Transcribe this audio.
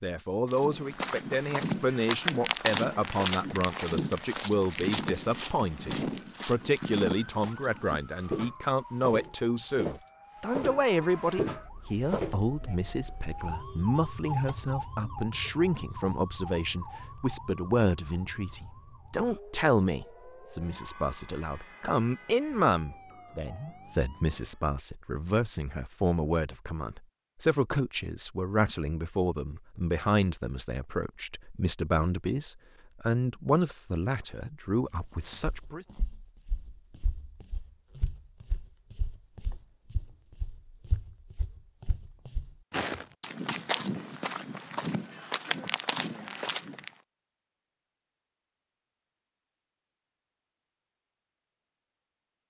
Therefore, those who expect any explanation whatever upon that branch of the subject will be disappointed. Particularly Tom Gradgrind, and he can't know it too soon. Stand away, everybody! Here old Mrs. Pegler, muffling herself up and shrinking from observation, whispered a word of entreaty. "Don't tell me," said Mrs. Sparsit aloud. "Come in, mum." "Then," said Mrs. Sparsit, reversing her former word of command. Several coaches were rattling before them and behind them as they approached, Mr. Bounderby's, and one of the latter drew up with such brisk...